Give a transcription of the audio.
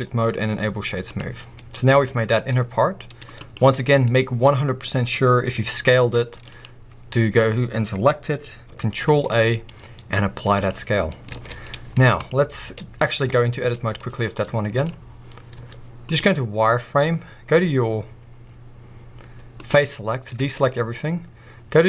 mode and enable shade smooth. So now we've made that inner part. Once again, make 100% sure if you've scaled it to go and select it, Control A, and apply that scale. Now let's actually go into edit mode quickly of that one again. Just go into wireframe, go to your face select, deselect everything, go to